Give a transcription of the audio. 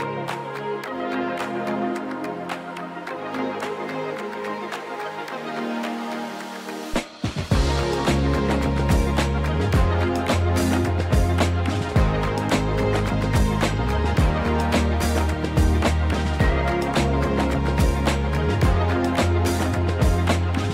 (no speech)